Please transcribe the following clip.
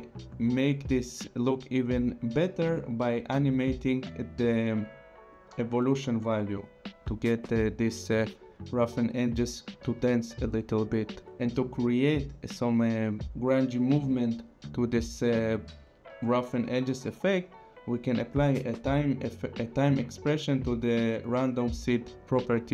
make this look even better by animating the evolution value to get this roughen edges to dance a little bit and to create some grungy movement to this roughen edges effect. We can apply a time expression to the random seed property